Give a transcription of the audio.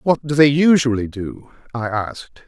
"What do they usually do?" I asked.